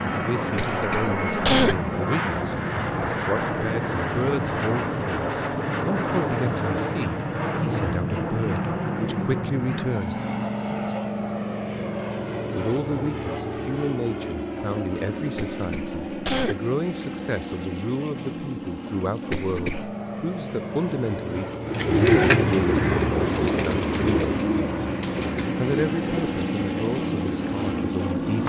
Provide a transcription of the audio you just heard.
This city had animals and provisions, quadrupeds and birds of all kinds. When the fog began to recede, he sent out a bird, which quickly returned. With all the weakness of human nature found in every society, the growing success of the rule of the people throughout the world proves that fundamentally and that every purpose in the thoughts of his heart was only